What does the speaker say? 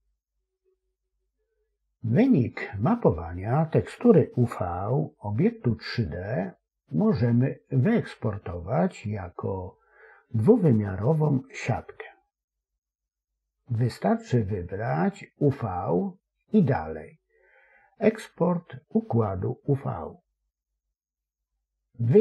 Wynik mapowania tekstury UV obiektu 3D możemy wyeksportować jako dwuwymiarową siatkę. Wystarczy wybrać UV i dalej eksport układu UV.